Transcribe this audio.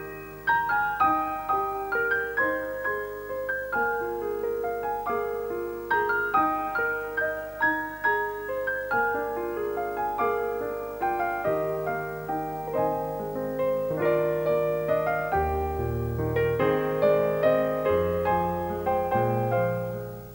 (no speech)